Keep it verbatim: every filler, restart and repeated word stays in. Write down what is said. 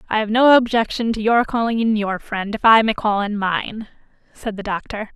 I have no objection to your calling in your friend, if I may call in mine," said the doctor.